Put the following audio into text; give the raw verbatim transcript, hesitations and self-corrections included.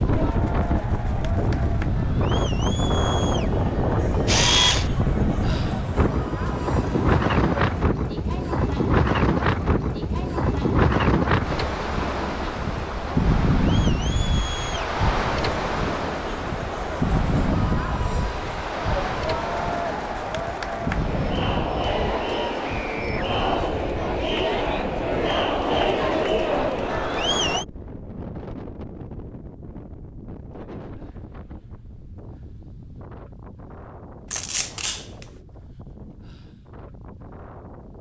(no speech)